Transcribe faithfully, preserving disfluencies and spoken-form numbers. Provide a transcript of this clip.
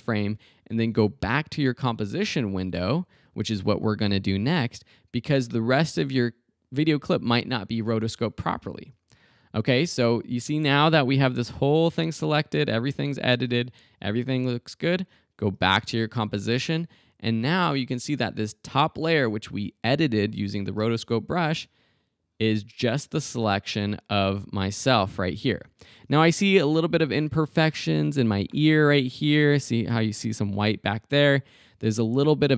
frame and then go back to your composition window, which is what we're going to do next, because the rest of your video clip might not be rotoscoped properly. Okay, so you see now that we have this whole thing selected, everything's edited, everything looks good. Go back to your composition, and now you can see that this top layer, which we edited using the rotoscope brush, is just the selection of myself right here. Now I see a little bit of imperfections in my ear right here. See how you see some white back there? There's a little bit of